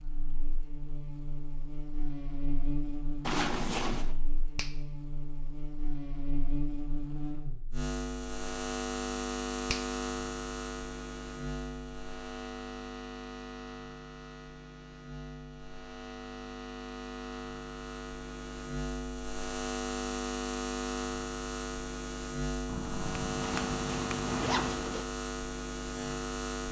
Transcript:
(no speech)